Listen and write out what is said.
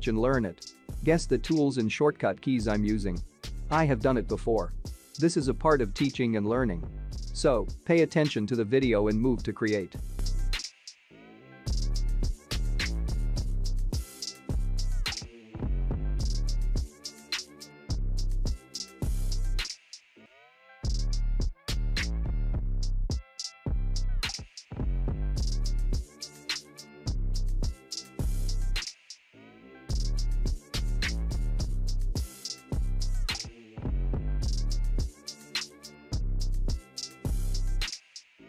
and learn it. Guess the tools and shortcut keys I'm using. I have done it before. This is a part of teaching and learning. So, pay attention to the video and move to create.